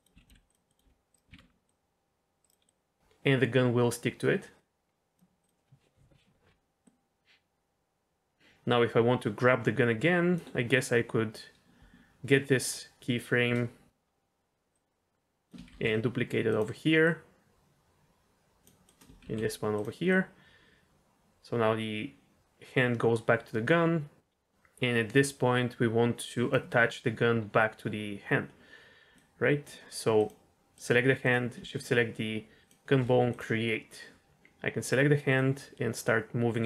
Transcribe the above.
And the gun will stick to it. Now if I want to grab the gun again, I guess I could get this keyframe and duplicate it over here, and this one over here. So now the hand goes back to the gun, and at this point we want to attach the gun back to the hand, right? So select the hand, shift select the gun bone, create. I can select the hand and start moving